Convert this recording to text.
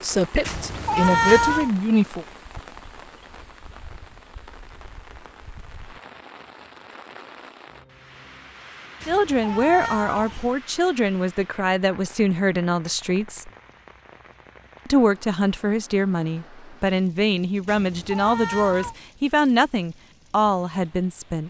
Sir Pitt in a glittering uniform. "Children, where are our poor children?" was the cry that was soon heard in all the streets. To work to hunt for his dear money, but in vain he rummaged in all the drawers, he found nothing, all had been spent.